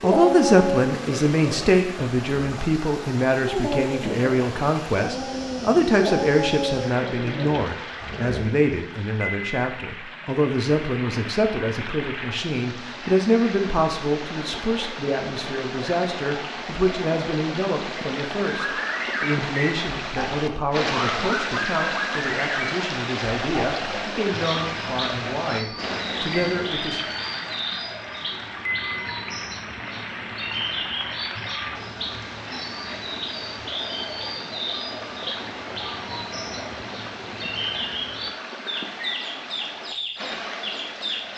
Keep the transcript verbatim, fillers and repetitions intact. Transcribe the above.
Although the Zeppelin is the main stake of the German people in matters pertaining to aerial conquest, other types of airships have not been ignored, as related in another chapter. Although the Zeppelin was accepted as a perfect machine, it has never been possible to disperse the atmosphere of disaster with which it has been enveloped from the first. The information that other powers have approached to account for the acquisition of this idea became known far and wide, together with this